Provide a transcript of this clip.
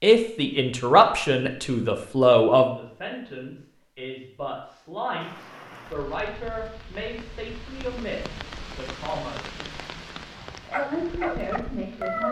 If the interruption to the flow of the sentence is but slight, the writer may safely omit the commas. I was prepared to make this